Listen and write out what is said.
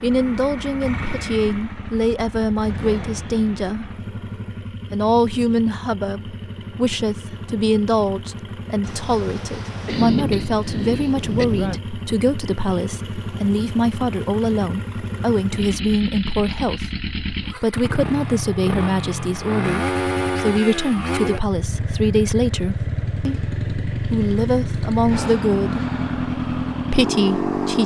In indulging and pitying lay ever my greatest danger, and all human hubbub wisheth to be indulged and tolerated. My mother felt very much worried to go to the palace and leave my father all alone, owing to his being in poor health. But we could not disobey Her Majesty's order, so we returned to the palace 3 days later. Who liveth amongst the good, pity